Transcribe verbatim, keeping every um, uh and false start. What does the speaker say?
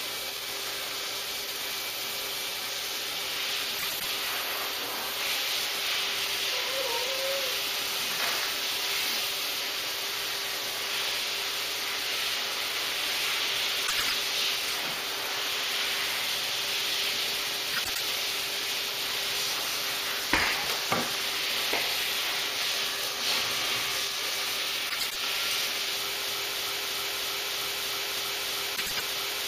(no speech)